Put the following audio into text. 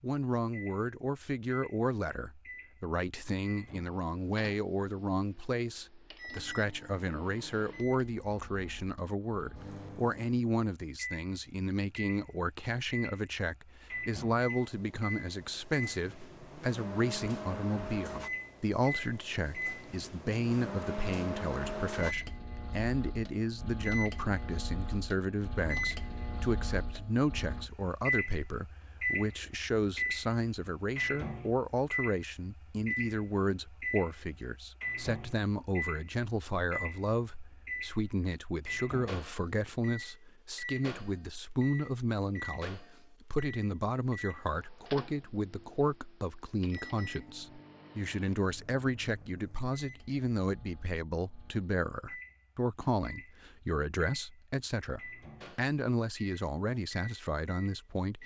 one wrong word or figure or letter, the right thing in the wrong way or the wrong place, the scratch of an eraser or the alteration of a word, or any one of these things in the making or cashing of a check is liable to become as expensive as a racing automobile. The altered check is the bane of the paying teller's profession, and it is the general practice in conservative banks to accept no checks or other paper which shows signs of erasure or alteration in either words or figures. Set them over a gentle fire of love, sweeten it with sugar of forgetfulness, skim it with the spoon of melancholy, put it in the bottom of your heart, cork it with the cork of clean conscience. You should endorse every check you deposit, even though it be payable to bearer, your calling, your address, etc. And unless he is already satisfied on this point,